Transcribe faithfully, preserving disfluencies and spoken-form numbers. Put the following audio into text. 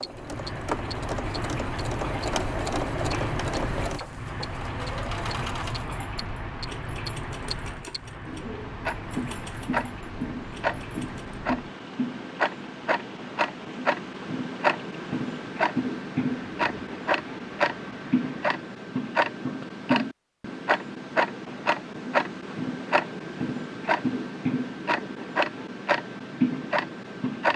(no speech)